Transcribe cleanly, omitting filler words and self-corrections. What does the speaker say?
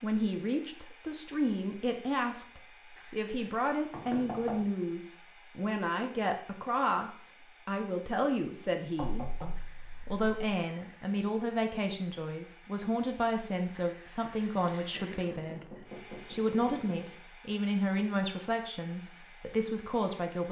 When he reached the stream, it asked if he brought it any good news. "When I get across, I will tell you," said he. Although Anne, amid all her vacation joys, was haunted by a sense of something gone which should be there, she would not admit, even in her inmost reflections, that this was caused by Gilbert